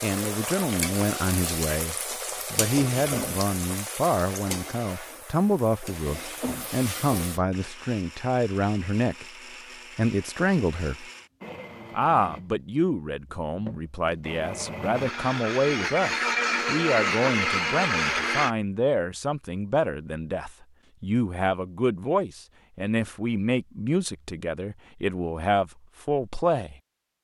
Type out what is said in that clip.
And the gentleman went on his way, but he hadn't gone far when the cow tumbled off the roof and hung by the string tied round her neck, and it strangled her. "Ah, but you, Redcomb," replied the ass, "rather come away with us. We are going to Bremen to find there something better than death. You have a good voice, and if we make music together, it will have full play."